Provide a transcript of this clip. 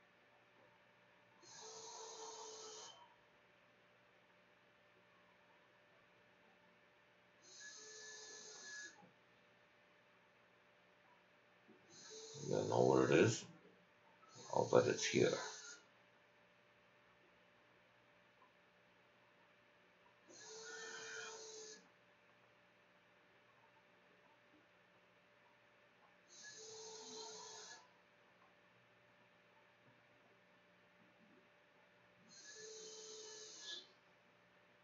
You don't know where it is? I'll bet it's here.